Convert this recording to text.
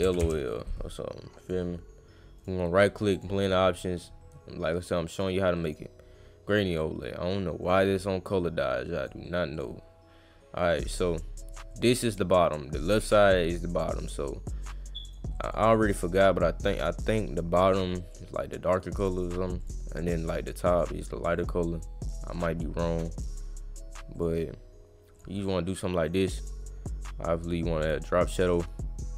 LOL or something. Feel me? I'm gonna right click, blend options. Like I said, I'm showing you how to make it grainy overlay. I don't know why this on color dodge. I do not know. Alright, so this is the bottom. The left side is the bottom. So I already forgot, but I think the bottom is like the darker color or something, and then like the top is the lighter color. I might be wrong, but you want to do something like this. Obviously you want to add drop shadow